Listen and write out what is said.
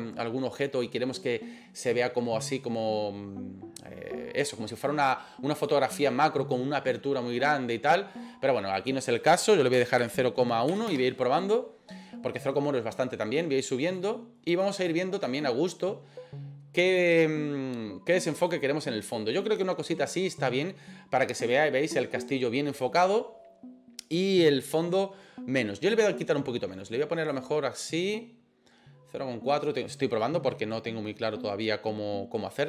algún objeto y queremos que se vea como así, como como si fuera una fotografía macro con una apertura muy grande y tal. Pero bueno, aquí no es el caso, yo lo voy a dejar en 0,1 y voy a ir probando, porque 0,1 es bastante también, voy a ir subiendo y vamos a ir viendo también a gusto qué desenfoque queremos en el fondo. Yo creo que una cosita así está bien para que se vea, veis, el castillo bien enfocado y el fondo menos. Yo le voy a quitar un poquito menos, le voy a poner a lo mejor así, 0,4, estoy probando porque no tengo muy claro todavía cómo hacerlo.